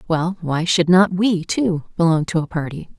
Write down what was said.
Well, why should not we, too, belong to a party?